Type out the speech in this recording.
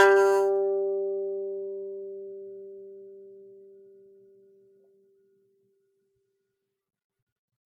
(no speech)